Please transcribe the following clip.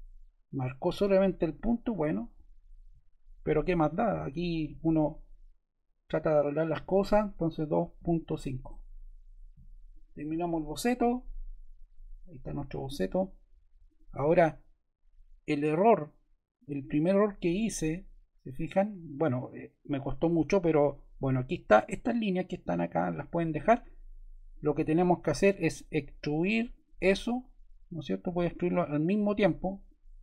Marcó solamente el punto, bueno, pero qué más da. Aquí uno trata de arreglar las cosas, entonces 2.5. Terminamos el boceto. Ahí está nuestro boceto. Ahora el error, el primer error que hice, ¿se fijan? Bueno, me costó mucho, pero bueno, aquí está. Estas líneas que están acá las pueden dejar. Lo que tenemos que hacer es extruir eso, ¿no es cierto? Voy a extruirlo al mismo tiempo.